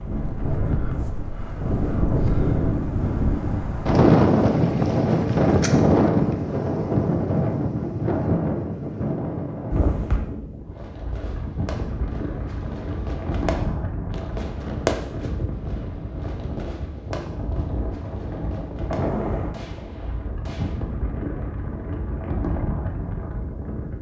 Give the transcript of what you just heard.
(no speech)